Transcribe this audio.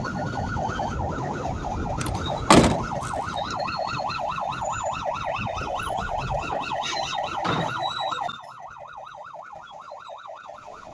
(no speech)